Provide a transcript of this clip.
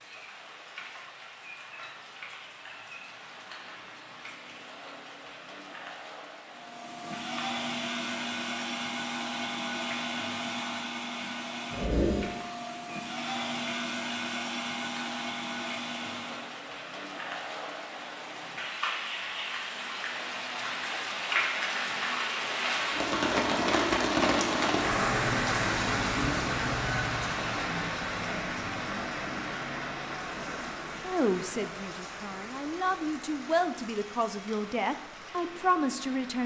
"Oh," said Beauty, crying, "I love you too well to be the cause of your death. I promise to return